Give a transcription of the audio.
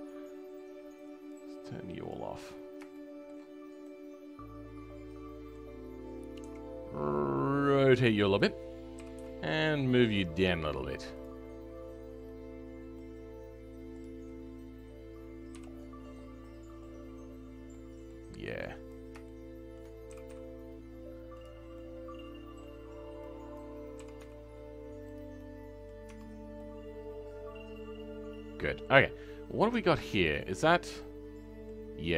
Let's turn you all off. Rotate you a little bit. And move you down a little bit. Yeah. Good. Okay. What have we got here? Is that... Yeah,